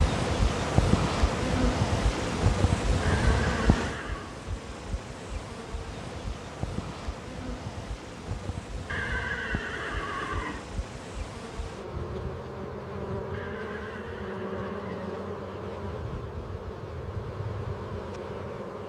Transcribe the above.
(no speech)